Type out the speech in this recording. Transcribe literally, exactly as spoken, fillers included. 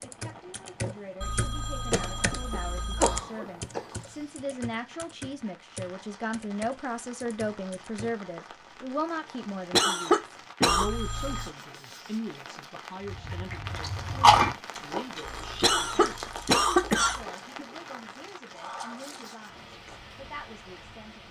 The Captain's refrigerator should be taken out a couple of hours before serving, since it is a natural cheese mixture which has gone through no process or doping with preservative. It will not keep more than two weeks. The lower sulfur dose emulates the higher standard of labor. Well, he could look on his ears a bit and wink his eyes, but that was the extent of